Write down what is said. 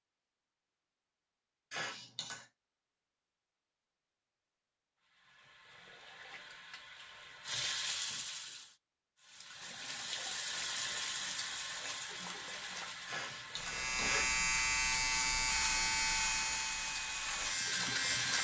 (no speech)